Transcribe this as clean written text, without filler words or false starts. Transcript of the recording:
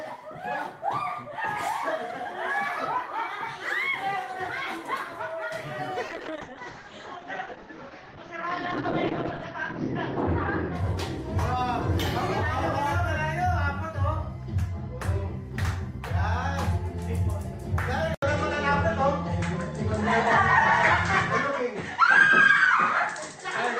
(no speech)